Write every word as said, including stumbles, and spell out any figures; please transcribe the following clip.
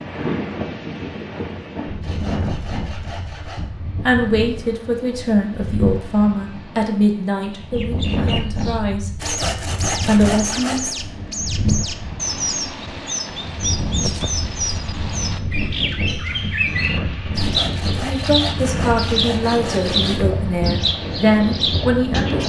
and waited for the return of the old farmer. At midnight, the wind began to rise, and the residents I thought his path would be lighter in the open air. Then, when he understood